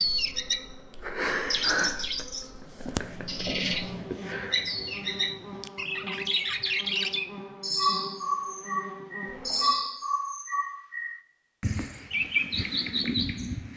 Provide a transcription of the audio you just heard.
(no speech)